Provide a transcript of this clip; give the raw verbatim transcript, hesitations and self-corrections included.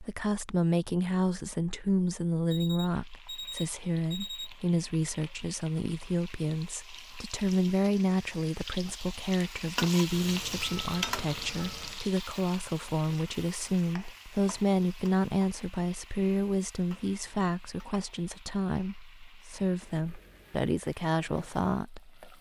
the custom of making houses and tombs in the living rock, says Hiran, in his researches on the Ethiopians, determined very naturally the principal character of the Nubian Egyptian architecture to the colossal form which it assumed. Those men who cannot answer by a superior wisdom these facts or questions of time, serve them. Studies a casual thought.